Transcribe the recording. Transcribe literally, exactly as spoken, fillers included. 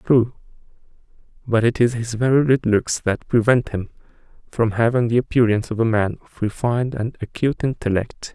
True. But it is his very good looks that prevent him from having the appearance of a man of refined and acute intellect.